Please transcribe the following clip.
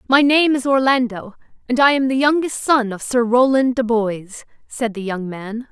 "My name is Orlando, and I am the youngest son of Sir Roland de Boys," said the young man.